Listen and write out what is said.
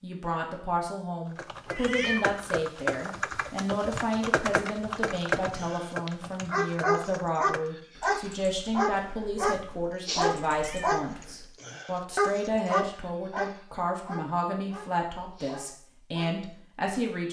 You brought the parcel home, put it in that safe there, and notifying the president of the bank by telephone from here of the robbery, suggesting that police headquarters be advised at once. Walked straight ahead toward the carved mahogany flat-top desk, and, as he reached